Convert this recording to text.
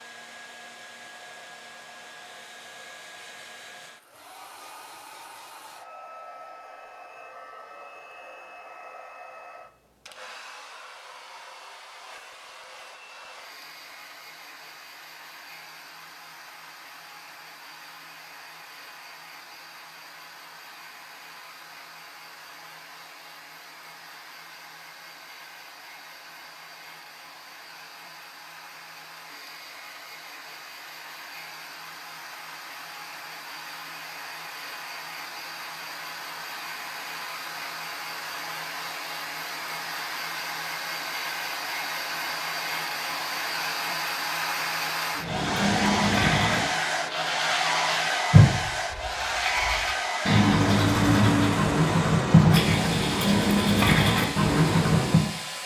(no speech)